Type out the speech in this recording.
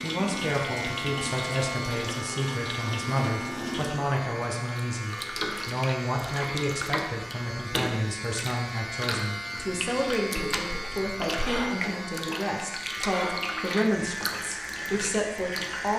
He was careful to keep such escapades a secret from his mother, but Monica was uneasy, knowing what might be expected from the companions her son had chosen. To a celebrated meeting put forth by Pym and Captain de Rest, called the Remonstrance, which set forth all